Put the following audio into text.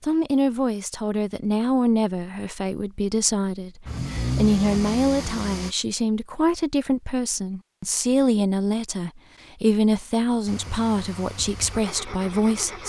Some inner voice told her that now or never her fate would be decided, and in her male attire she seemed quite a different person. Sincerely in a letter, even 1,000th part of what she expressed by voice,